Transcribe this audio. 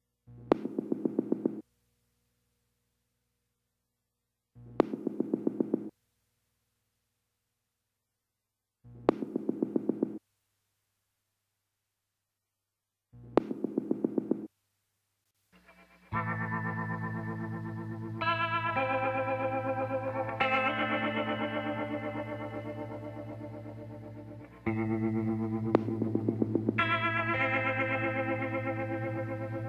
(no speech)